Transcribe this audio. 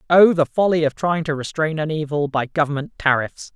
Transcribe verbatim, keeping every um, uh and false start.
Oh, the folly of trying to restrain an evil by government tariffs.